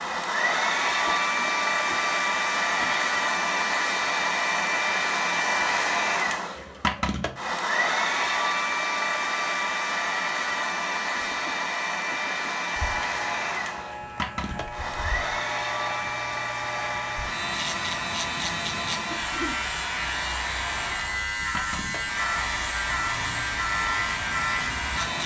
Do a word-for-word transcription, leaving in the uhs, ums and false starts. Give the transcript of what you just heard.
(no speech)